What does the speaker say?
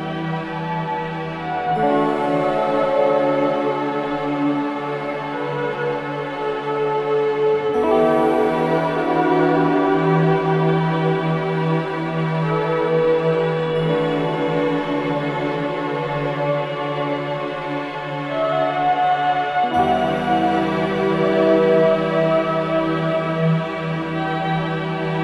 (no speech)